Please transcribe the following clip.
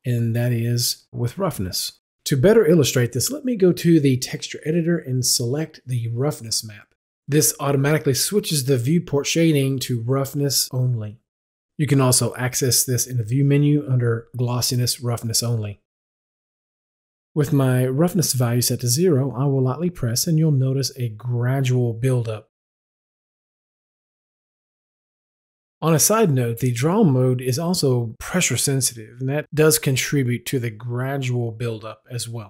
and that is with roughness. To better illustrate this, let me go to the texture editor and select the roughness map. This automatically switches the viewport shading to roughness only. You can also access this in the view menu under glossiness roughness only. With my roughness value set to 0, I will lightly press and you'll notice a gradual buildup. On a side note, the draw mode is also pressure sensitive, and that does contribute to the gradual buildup as well.